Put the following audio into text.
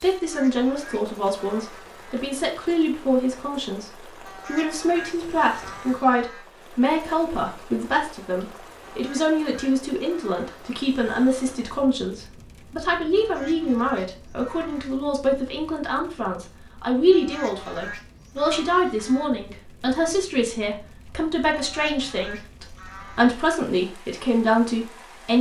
If this ungenerous thought of Osborne's had been set clearly before his conscience, he would have smote his breast and cried, mea culpa, with the best of them. It was only that he was too indolent to keep an unassisted conscience. But I believe I'm legally married, according to the laws both of England and France. I really do, old fellow. Well, she died this morning, and her sister is here, come to beg a strange thing. And presently it came down to